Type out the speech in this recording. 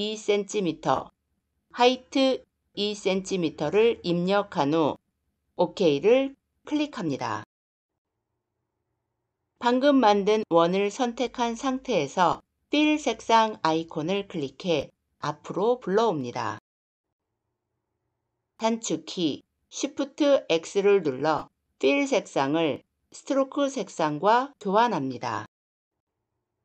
2cm, 하이트 2cm를 입력한 후 OK를 클릭합니다. 방금 만든 원을 선택한 상태에서 필 색상 아이콘을 클릭해 앞으로 불러옵니다. 단축키 Shift X를 눌러 필 색상을 스트로크 색상과 교환합니다.